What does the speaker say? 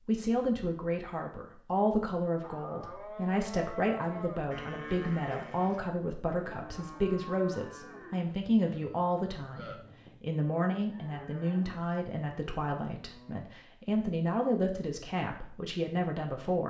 We sailed into a great harbor, all the color of gold, and I stepped right out of the boat on a big meadow, all covered with buttercups as big as roses. I am thinking of you all the time, in the morning, and at the noontide, and at the twilight." And Anthony not only lifted his cap, which he had never done before,